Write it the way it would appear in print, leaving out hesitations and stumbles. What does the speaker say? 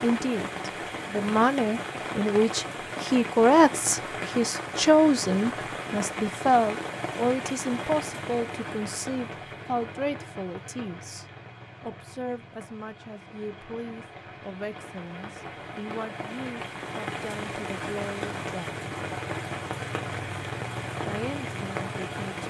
Indeed, the manner in which he corrects his chosen must be felt, or it is impossible to conceive how dreadful it is. Observe as much as ye please of excellence in what ye have done to the glory of God. I am